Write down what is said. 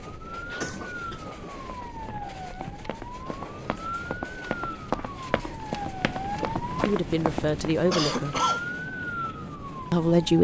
He would have been referred to the Overlooker. I will lead you